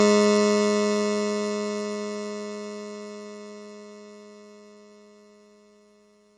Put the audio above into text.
(no speech)